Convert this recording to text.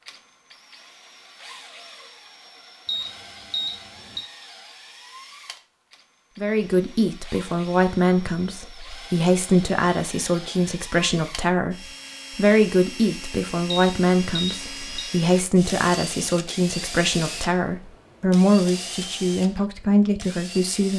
Very good, eat before a white man comes, he hastened to add as he saw Jean's expression of terror. Very good, eat before a white man comes, he hastened to add as he saw Jean's expression of terror. There are more roots to chew, and talked kindly to her, who soothed